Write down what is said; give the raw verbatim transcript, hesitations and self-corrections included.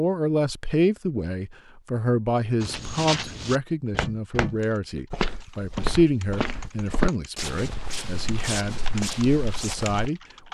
more or less paved the way for her by his prompt recognition of her rarity, by preceding her in a friendly spirit, as he had in the ear of society